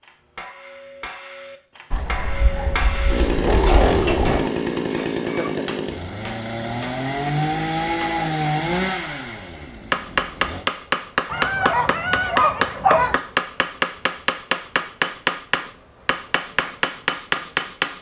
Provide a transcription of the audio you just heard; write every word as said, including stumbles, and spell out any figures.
(no speech)